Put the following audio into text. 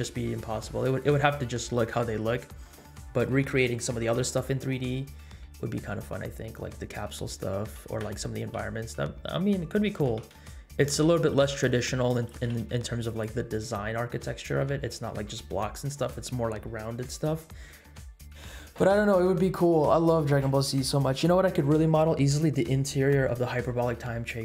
just be impossible. It would have to just look how they look, but recreating some of the other stuff in 3D would be kind of fun, I think, like the capsule stuff or like some of the environments. That, I mean, it could be cool. It's a little bit less traditional in terms of like the design architecture of it. It's not like just blocks and stuff. It's more like rounded stuff. But I don't know, it would be cool. I love Dragon Ball Z so much. You know what I could really model easily? The interior of the Hyperbolic Time Chamber.